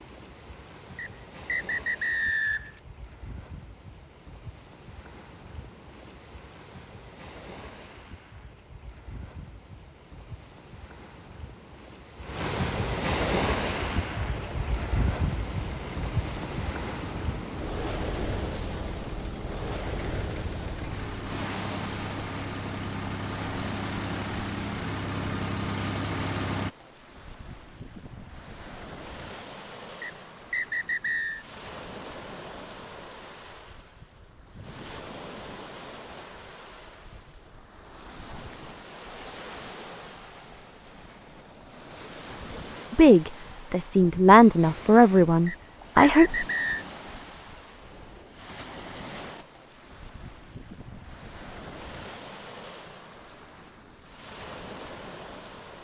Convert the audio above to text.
Big, there seemed land enough for everyone. I hope...